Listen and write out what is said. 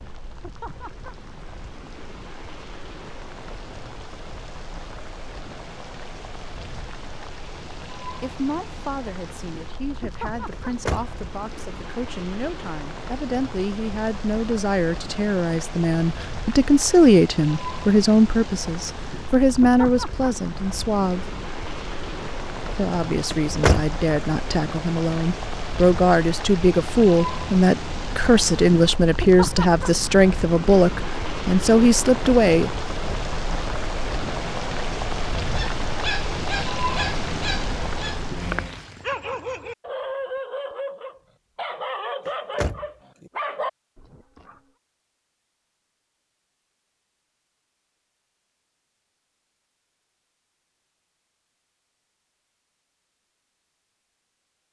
If my father had seen it, he'd have had the prince off the box of the coach in no time. Evidently, he had no desire to terrorize the man, but to conciliate him for his own purposes, for his manner was pleasant and suave. For obvious reasons, I dared not tackle him alone. Brogard is too big a fool, and that cursed Englishman appears to have the strength of a bullock, and so he slipped away.